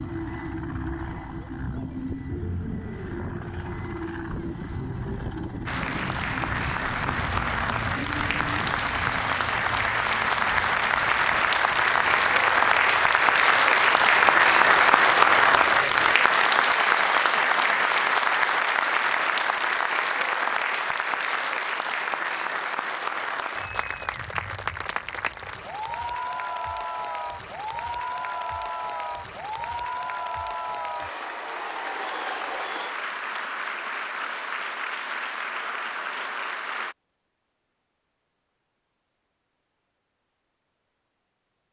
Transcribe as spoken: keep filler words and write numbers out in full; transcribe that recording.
(no speech)